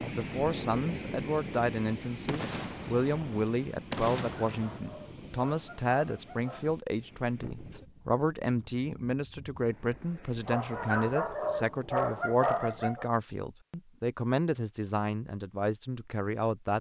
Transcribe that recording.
Of the 4 sons, Edward died in infancy, William Willie at 12 at Washington, Thomas Tad at Springfield, age 20, Robert M.T., Minister to Great Britain, presidential candidate, Secretary of War to President Garfield. They commended his design and advised him to carry out that